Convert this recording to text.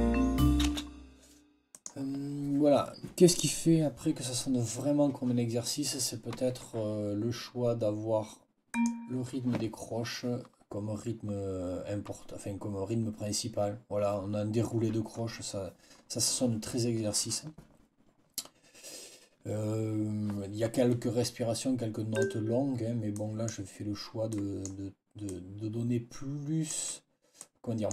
Voilà, qu'est-ce qui fait après que ça sonne vraiment comme un exercice? C'est peut-être le choix d'avoir le rythme des croches comme rythme comme rythme principal. Voilà, on a un déroulé de croches, ça sonne très exercice. Il y a quelques respirations, quelques notes longues, hein, mais bon là je fais le choix de donner plus, comment dire,